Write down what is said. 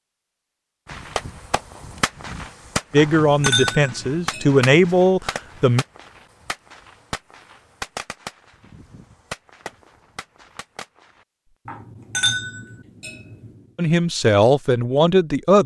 Bigger on the defenses to enable the himself and wanted the other